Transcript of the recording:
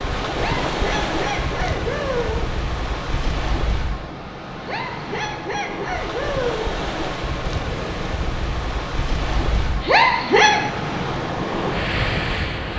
(no speech)